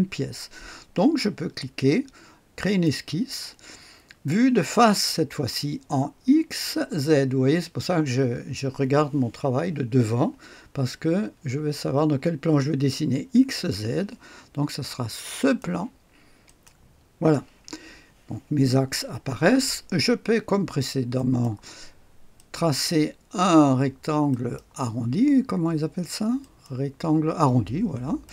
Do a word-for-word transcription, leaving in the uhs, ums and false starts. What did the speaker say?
une pièce. Donc je peux cliquer, créer une esquisse, vue de face cette fois-ci en X, Z. Vous voyez, c'est pour ça que je, je regarde mon travail de devant, parce que je veux savoir dans quel plan je veux dessiner X, Z. Donc ce sera ce plan. Voilà. Donc mes axes apparaissent. Je peux, comme précédemment, tracer un rectangle arrondi. Comment ils appellent ça? Rectangle arrondi, voilà.